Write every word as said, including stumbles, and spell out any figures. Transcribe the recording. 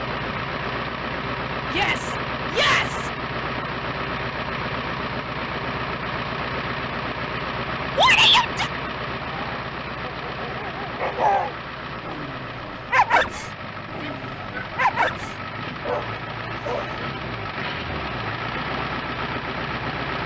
Yes! Yes! What are you doing?